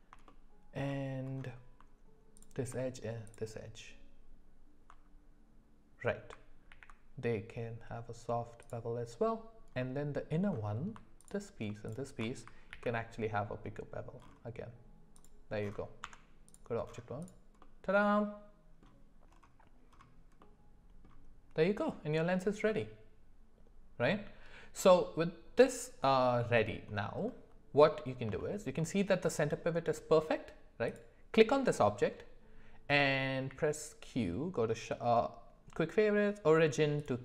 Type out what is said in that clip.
and this edge and this edge. Right, they can have a soft bevel as well, and then the inner one, this piece and this piece, can actually have a bigger bevel again. There you go. Good object one. Ta-da! There you go, and your lens is ready, right? So with this ready now, what you can do is, you can see that the center pivot is perfect, right? Click on this object and press Q, go to quick favorites, origin to